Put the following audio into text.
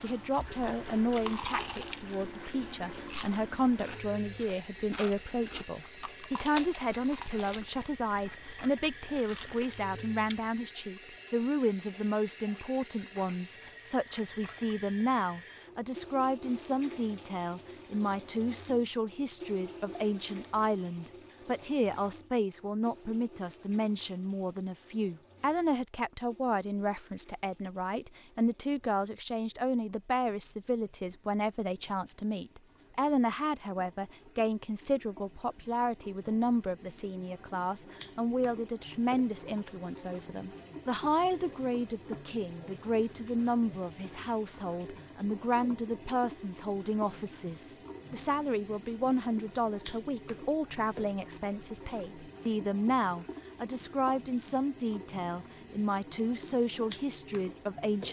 She had dropped her annoying tactics toward the teacher, and her conduct during the year had been irreproachable. He turned his head on his pillow and shut his eyes, and a big tear was squeezed out and ran down his cheek. The ruins of the most important ones, such as we see them now, are described in some detail in my 2 social histories of ancient Ireland, but here our space will not permit us to mention more than a few. Eleanor had kept her word in reference to Edna Wright, and the 2 girls exchanged only the barest civilities whenever they chanced to meet. Eleanor had, however, gained considerable popularity with a number of the senior class and wielded a tremendous influence over them. The higher the grade of the king, the greater the number of his household and the grander the persons holding offices. The salary will be $100 per week with all travelling expenses paid. See them now are described in some detail in my 2 social histories of ancient